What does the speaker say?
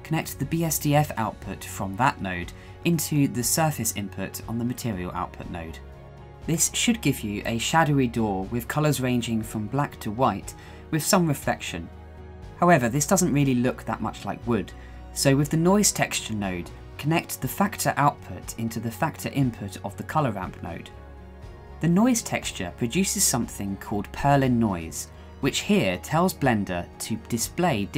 Connect the BSDF output from that node into the surface input on the material output node. This should give you a shadowy door with colours ranging from black to white with some reflection. However, this doesn't really look that much like wood, so with the noise texture node, connect the factor output into the factor input of the colour ramp node. The noise texture produces something called Perlin noise, which here tells Blender to display